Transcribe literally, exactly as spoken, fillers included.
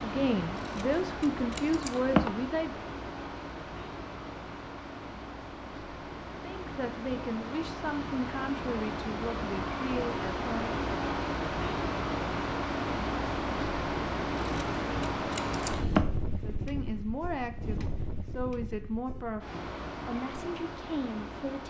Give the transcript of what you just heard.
Again, those who confuse words with ideas think that they can wish something contrary to what they feel or think. If a thing is more active, so is it more powerful. A messenger came for the